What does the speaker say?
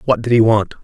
What did he want?